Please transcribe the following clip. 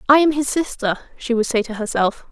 "I am his sister," she would say to herself.